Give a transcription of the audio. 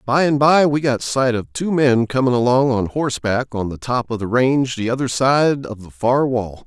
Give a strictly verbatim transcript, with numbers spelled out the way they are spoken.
By and by, we got sight of two men coming along on horseback on the top of the range the other side of the far wall.